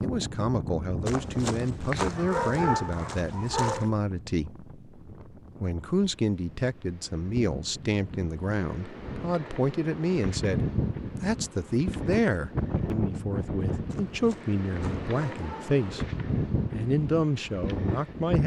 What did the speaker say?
It was comical how those two men puzzled their brains about that missing commodity. When Coonskin detected some meal stamped in the ground, Todd pointed at me and said, "That's the thief there," me forthwith and choked me nearly black in the face, and in dumb show knocked my head